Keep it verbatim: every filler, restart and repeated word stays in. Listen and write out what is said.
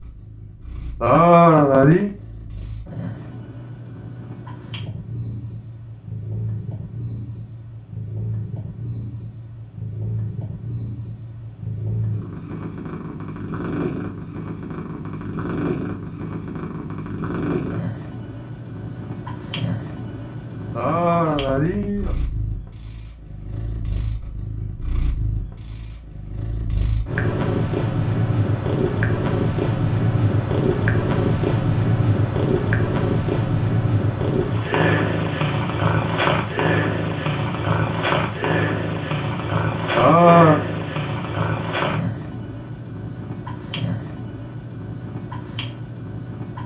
Ciao Nathalie. Ciao Nathalie. Ciao.